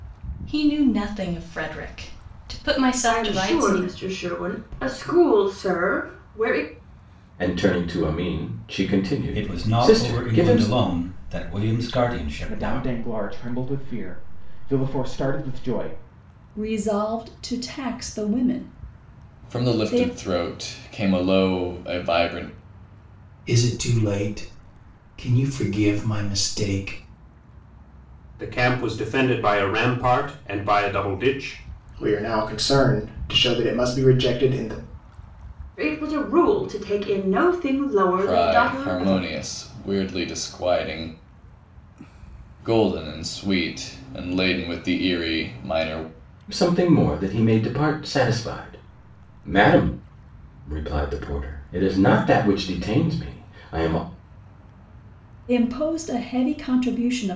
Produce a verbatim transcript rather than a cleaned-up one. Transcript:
He knew nothing of Frederick. To put myself I'm to rights... I'm sure, Mister Sherwin. A school, sir, where it... And turning to Amin, she continued. It was not Sister, over England alone that William's guardianship... Madame Danglars trembled with fear. Villefort started with joy. Resolved to tax the women. From the lifted they... throat came a low, a vibrant... Is it too late? Can you forgive my mistake? The camp was defended by a rampart and by a double ditch. We are now concerned to show that it must be rejected in the... It was a rule to take in no thing lower Cry, than daughter... harmonious, weirdly disquieting, golden and sweet, and laden with the eerie minor... Something more that he may depart satisfied. Madam, replied the porter, it is not that which detains me. I am... They imposed a heavy contribution